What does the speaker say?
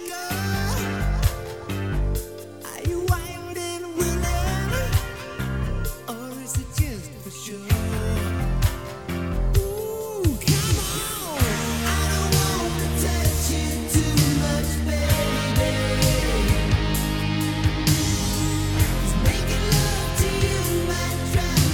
(no speech)